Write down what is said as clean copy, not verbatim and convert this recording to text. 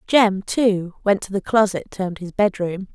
Jem, too, went to the closet termed his bedroom.